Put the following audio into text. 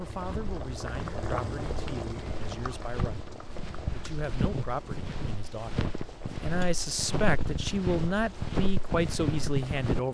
Your father will resign the property to you as yours by right, but you have no property in his daughter, and I suspect that she will not be quite so easily handed over.